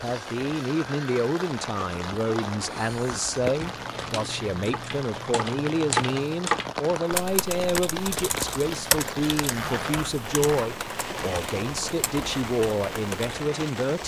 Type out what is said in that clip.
have been even in the olden time, Rhodan's annals say, was she a matron of Cornelia's mien, or the light air of Egypt's graceful queen, profuse of joy, or gainst it did she war, inveterate in virtue?